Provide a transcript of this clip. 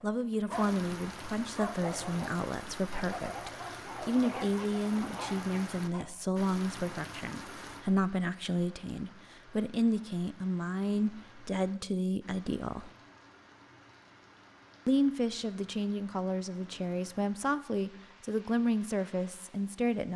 Love of uniformity would quench the thirst from outlets for perfect, even if alien achievements in this, so long as perfection had not been actually attained, would indicate a mind dead to the ideal. Lean fish of the changing colors of the cherry swam softly to the glimmering surface and stared at